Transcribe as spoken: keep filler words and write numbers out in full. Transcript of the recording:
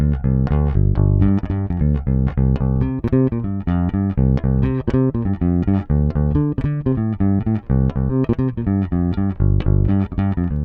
(no speech)